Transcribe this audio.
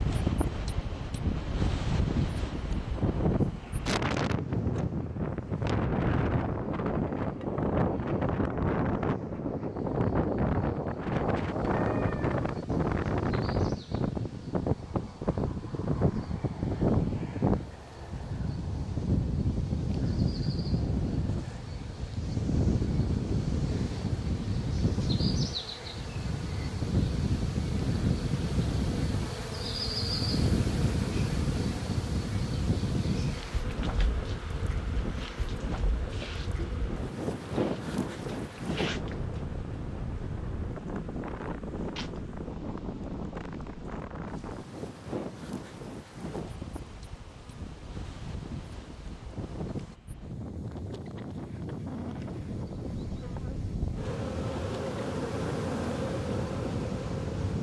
(no speech)